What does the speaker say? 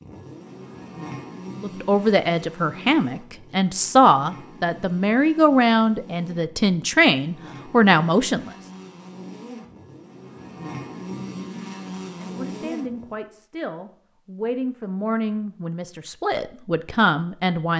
looked over the edge of her hammock and saw that the merry-go-round and the tin train were now motionless. And were standing quite still, waiting for the morning when Mr. Split would come and wind